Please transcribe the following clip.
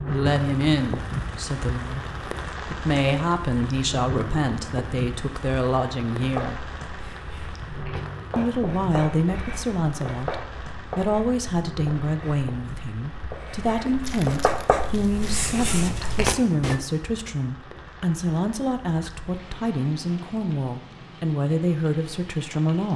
"Let him in," said the Lord. "It may happen he shall repent that they took their lodging here." In a little while they met with Sir Launcelot, that always had Dame Bragwaine with him, to that intent he weened have met the sooner with Sir Tristram. And Sir Launcelot asked what tidings in Cornwall, and whether they heard of Sir Tristram or not.